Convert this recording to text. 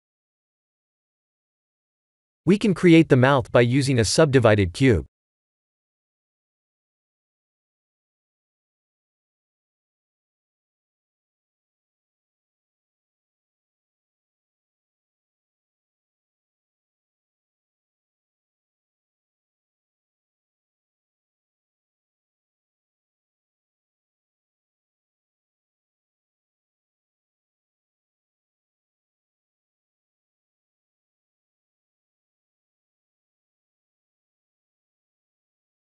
We can create the mouth by using a subdivided cube.